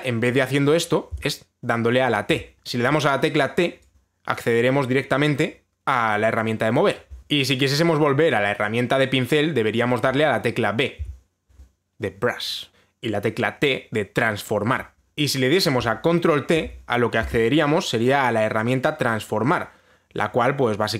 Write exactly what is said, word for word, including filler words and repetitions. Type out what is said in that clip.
en vez de haciendo esto, es dándole a la T. Si le damos a la tecla T, accederemos directamente a la herramienta de mover. Y si quisiésemos volver a la herramienta de pincel, deberíamos darle a la tecla B, de brush, y la tecla T, de transformar. Y si le diésemos a control T, a lo que accederíamos sería a la herramienta transformar, la cual pues básicamente